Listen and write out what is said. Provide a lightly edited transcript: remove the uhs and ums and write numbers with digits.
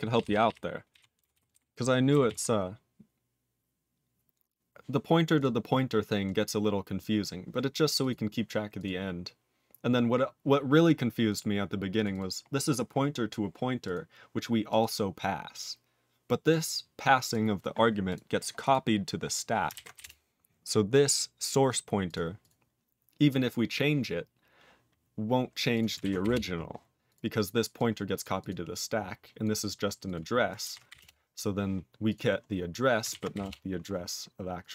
could help you out there. Because I knew it's, the pointer to the pointer thing gets a little confusing, but it's just so we can keep track of the end. And then what really confused me at the beginning was, this is a pointer to a pointer, which we also pass. But this passing of the argument gets copied to the stack. So this source pointer, even if we change it, won't change the original, because this pointer gets copied to the stack, and this is just an address. So then we get the address, but not the address of